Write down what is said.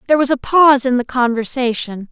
There was a pause in the conversation.